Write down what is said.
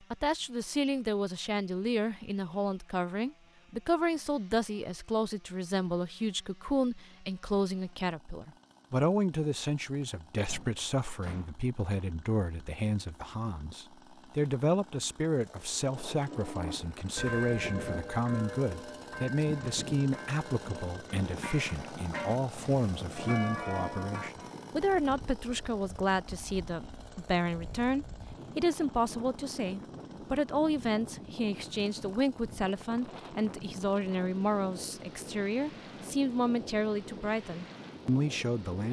Attached to the ceiling there was a chandelier in a holland covering, the covering so dusty as closely to resemble a huge cocoon enclosing a caterpillar. But owing to the centuries of desperate suffering the people had endured at the hands of the Hans, there developed a spirit of self-sacrifice and consideration for the common good that made the scheme applicable and efficient in all forms of human cooperation. Whether or not Petrushka was glad to see the Baron return, it is impossible to say, but at all events he exchanged a wink with Selifan, and his ordinary morose exterior seemed momentarily to brighten. We showed the